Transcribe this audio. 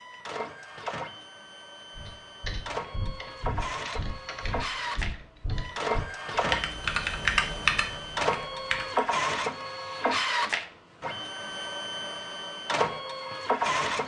(no speech)